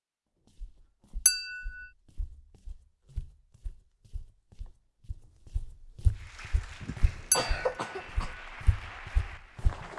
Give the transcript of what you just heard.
(no speech)